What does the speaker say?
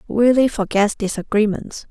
really forgets disagreements.